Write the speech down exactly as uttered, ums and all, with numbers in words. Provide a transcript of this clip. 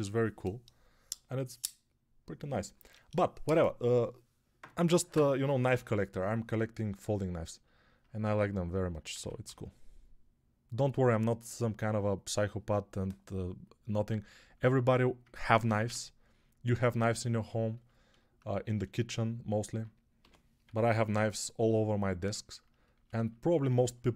is very cool, and it's pretty nice. But whatever, uh, I'm just uh, you know, knife collector. I'm collecting folding knives, and I like them very much, so it's cool. Don't worry, I'm not some kind of a psychopath and uh, nothing. Everybody have knives. You have knives in your home, uh, in the kitchen mostly, but I have knives all over my desks, and probably most people